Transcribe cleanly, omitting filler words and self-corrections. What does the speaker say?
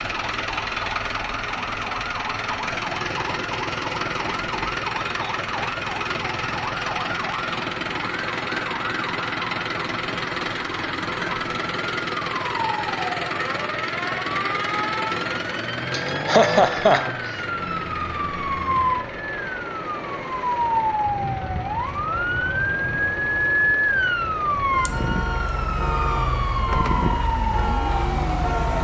(no speech)